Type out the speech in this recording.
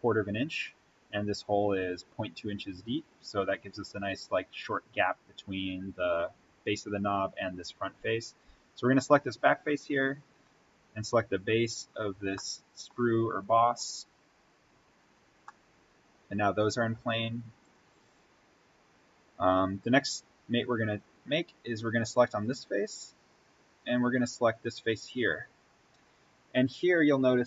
1/4 of an inch, and this hole is 0.2 inches deep, so that gives us a nice like short gap between the base of the knob and this front face. So we're going to select this back face here and select the base of this sprue or boss, and now those are in plane. The next mate we're going to make is we're going to select on this face, and we're going to select this face here. And here you'll notice